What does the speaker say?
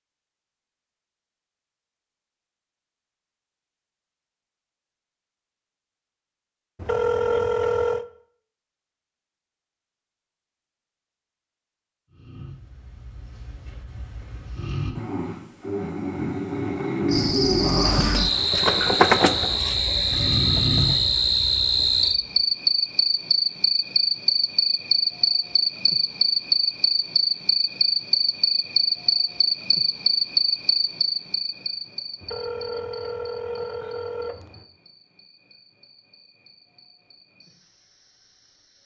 (no speech)